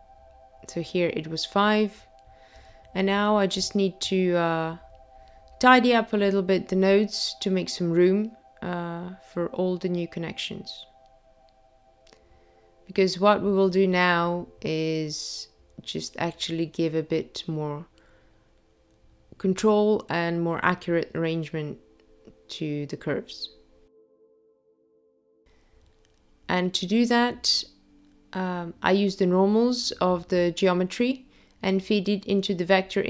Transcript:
So here it was 5. And now I just need to tidy up a little bit the nodes to make some room for all the new connections. Because what we will do now is just actually give a bit more control and more accurate arrangement to the curves. And to do that, I use the normals of the geometry and feed it into the vector